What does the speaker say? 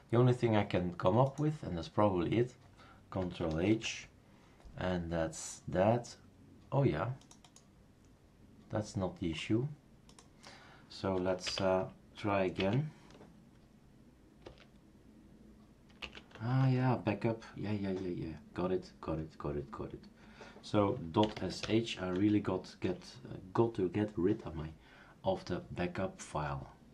The only thing I can come up with, and that's probably it, Control H, and that's that. Oh yeah, that's not the issue. So let's try again. Ah yeah, backup. Yeah. Got it. So .sh, I really got to get rid of the backup file.